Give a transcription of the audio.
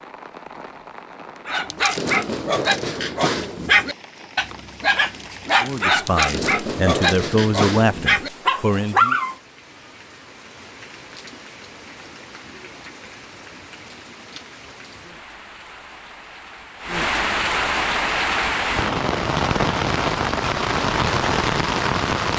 Or despise, and to their foes a laughter, for in view